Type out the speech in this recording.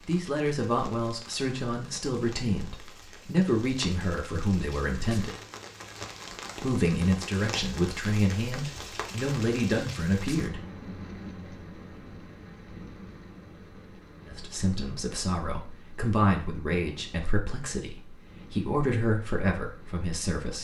These letters of Otwell's Sir John still retained, never reaching her for whom they were intended. Moving in its direction with tray in hand, no Lady Dunfern appeared. Symptoms of sorrow, combined with rage and perplexity, he ordered her forever from his service.